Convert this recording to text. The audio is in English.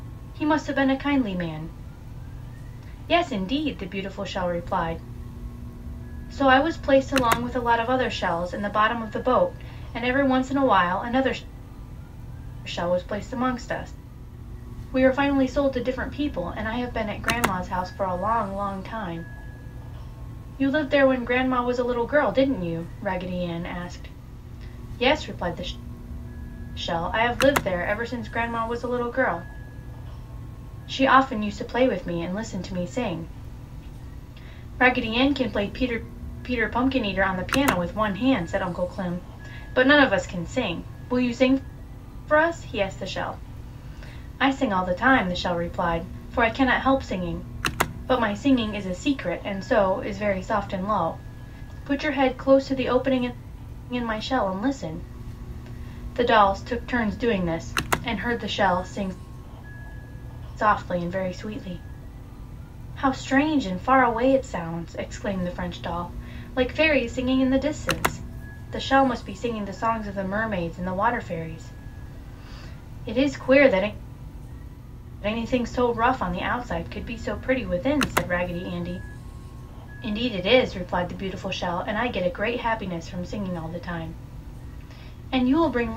He must have been a kindly man." "Yes, indeed," the beautiful shell replied. "So I was placed along with a lot of other shells in the bottom of the boat, and every once in a while another shell was placed amongst us. We were finally sold to different people, and I have been at Grandma's house for a long, long time." "You lived there when Grandma was a little girl, didn't you?" Raggedy Ann asked. "Yes," replied the shell, "I have lived there ever since Grandma was a little girl. She often used to play with me and listen to me sing." "Raggedy Ann can play Peter Pumpkin Eater on the piano with one hand," said Uncle Clem, "but none of us can sing. Will you sing for us?" he asked the shell. "I sing all the time," the shell replied, "for I cannot help singing. But my singing is a secret, and so is very soft and low. Put your head close to the opening in my shell and listen." The dolls took turns doing this, and heard the shell sing softly and very sweetly. "How strange and far away it sounds!" exclaimed the French doll, "like fairies singing in the distance. The shell must be singing the songs of the mermaids and the water fairies. It is queer that anything so rough on the outside could be so pretty within," said Raggedy Andy. "Indeed it is," replied the beautiful shell, "and I get a great happiness from singing all the time." "And you will bring